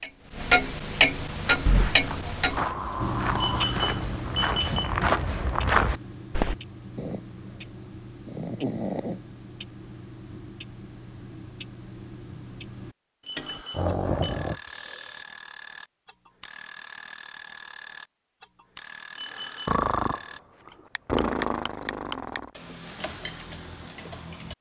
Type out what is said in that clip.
(no speech)